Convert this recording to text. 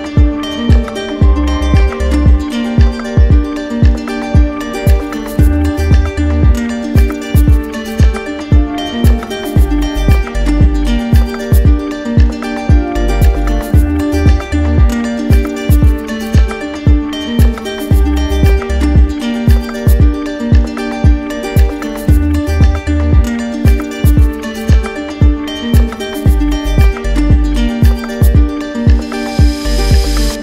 (no speech)